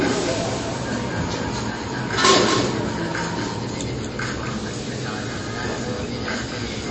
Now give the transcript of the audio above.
(no speech)